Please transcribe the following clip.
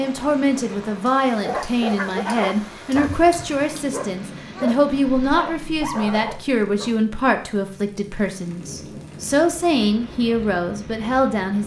I am tormented with a violent pain in my head, and request your assistance, and hope you will not refuse me that cure which you impart to afflicted persons." So saying, he arose, but held down his